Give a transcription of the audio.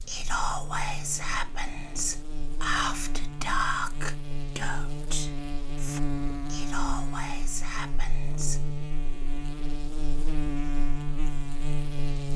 It always happens after dark. Don't. It always happens.